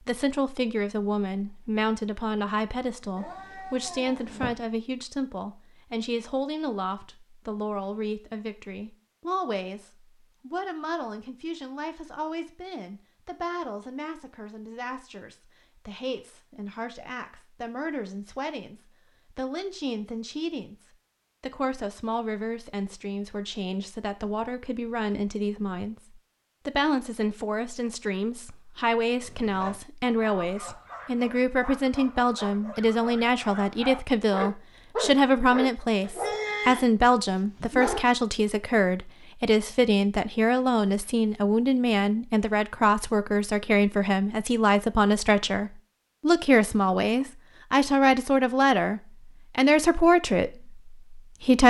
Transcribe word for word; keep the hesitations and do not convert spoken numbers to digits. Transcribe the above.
The central figure is a woman, mounted upon a high pedestal, which stands in front of a huge temple, and she is holding aloft the laurel wreath of victory. Always. What a muddle and confusion life has always been. The battles and massacres and disasters, the hates and harsh acts, the murders and sweatings, the lynchings and cheatings. The course of small rivers and streams were changed so that the water could be run into these mines. The balance is in forests and streams, highways, canals, and railways. In the group representing Belgium, it is only natural that Edith Cavil should have a prominent place. As in Belgium, the first casualties occurred, it is fitting that here alone is seen a wounded man and the Red Cross workers are caring for him as he lies upon a stretcher. Look here, Smallways, I shall write a sort of letter. And there's her portrait. He touched